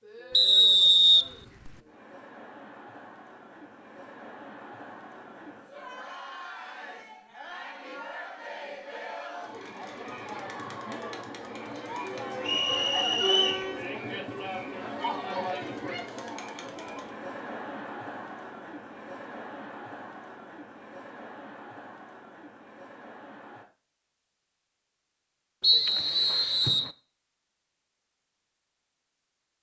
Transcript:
(no speech)